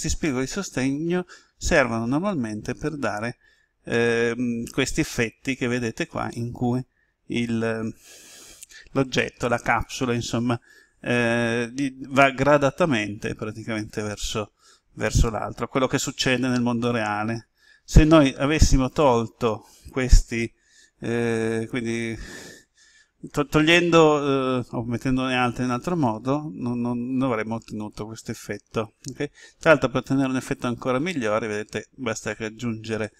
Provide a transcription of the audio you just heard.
spiego di sostegno servono normalmente per dare questi effetti che vedete qua, in cui l'oggetto, la capsula, insomma, va gradatamente praticamente verso l'altro. Quello che succede nel mondo reale. Se noi avessimo tolto questi, quindi togliendo o mettendone altri in altro modo, non avremmo ottenuto questo effetto. Okay? Tra l'altro, per ottenere un effetto ancora migliore, vedete, basta che aggiungere